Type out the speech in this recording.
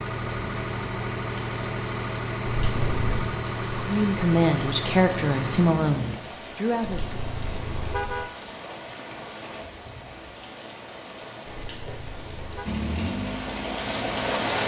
Supreme command which characterized him alone drew out his...